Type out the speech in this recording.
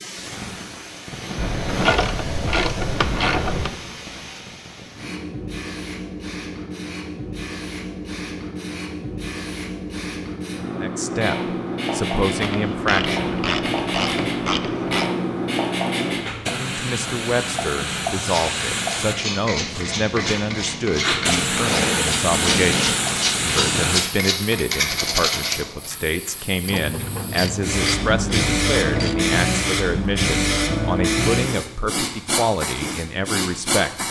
Next step, supposing the infraction. Mr. Webster resolved it. Such an oath has never been understood to be eternal in its obligation. That has been admitted into the partnership of states came in, as is expressly declared in the acts for their admission, on a footing of perfect equality in every respect.